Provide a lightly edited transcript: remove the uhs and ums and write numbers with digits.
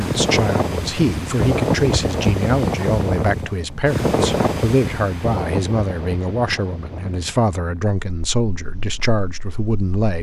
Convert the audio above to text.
This child was he, for he could trace his genealogy all the way back to his parents, who lived hard by, his mother being a washerwoman and his father a drunken soldier, discharged with a wooden leg